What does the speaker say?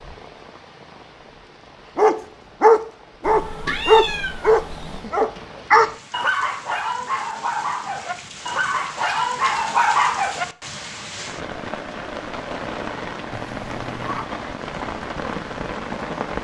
(no speech)